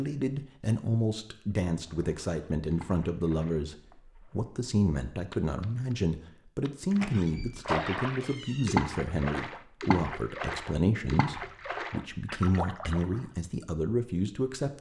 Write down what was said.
pleaded and almost danced with excitement in front of the lovers. What the scene meant I could not imagine, but it seemed to me that Stapleton was abusing Sir Henry, who offered explanations, which became more angry as the other refused to accept